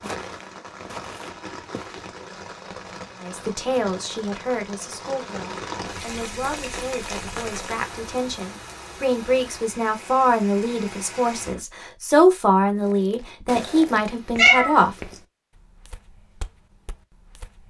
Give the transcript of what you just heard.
The tales she had heard as a schoolgirl, and was well repaid by the boy's rapt attention. Green Breeks was now far in the lead of his forces, so far in the lead that he might have been cut off.